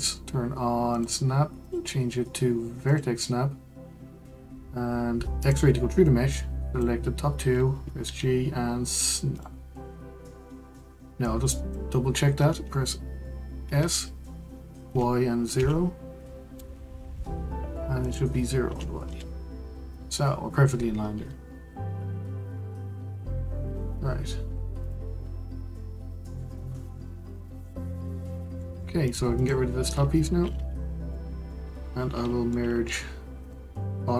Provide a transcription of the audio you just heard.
turn on snap, change it to vertex snap, and X-ray to go through the mesh. Select the top two, press G and snap. Now I'll just double check that, press S, Y and 0, and it should be 0 on the Y. So we're perfectly in line there. Right. Okay, so I can get rid of this top piece now, and I will merge